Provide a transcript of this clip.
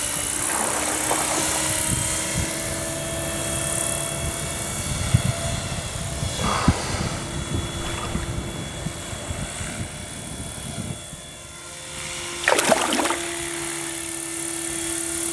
(no speech)